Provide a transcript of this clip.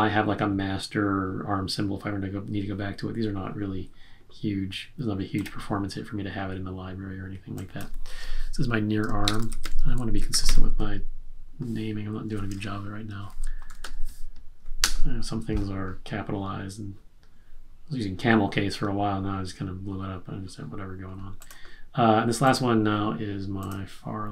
I have like a master arm cymbal if I need to go back to it. These are not really huge. There's not a huge performance hit for me to have it in the library or anything like that. This is my near arm. I want to be consistent with my naming. I'm not doing a good job of it right now. Some things are capitalized, and I was using camel case for a while. Now I just kind of blew it up. I just have whatever going on. And this last one now is my far